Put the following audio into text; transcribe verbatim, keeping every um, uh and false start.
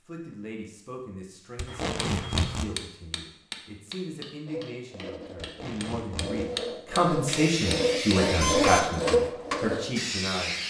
afflicted lady spoke in this strange appeal continued. It seemed as if indignation moved her, in more than grief. Compensation, she went on passionately, her cheeks and eyes